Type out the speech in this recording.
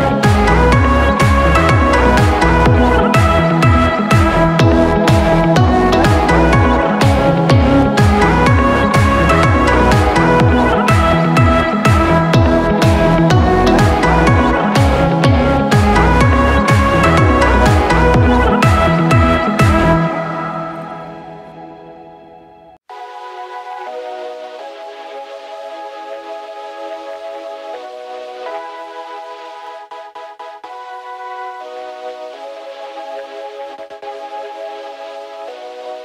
(no speech)